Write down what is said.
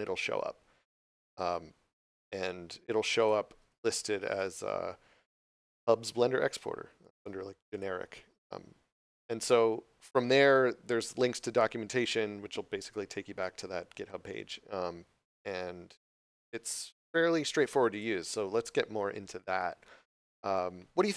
it'll show up. And it'll show up listed as Hub's Blender exporter under like generic. And so from there, there's links to documentation, which will basically take you back to that GitHub page. And it's fairly straightforward to use. So let's get more into that. What do you